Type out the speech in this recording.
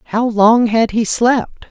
How long had he slept?